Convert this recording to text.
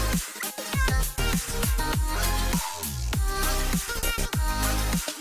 (no speech)